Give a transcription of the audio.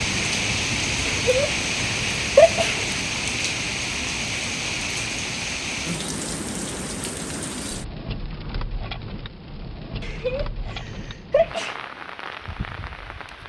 (no speech)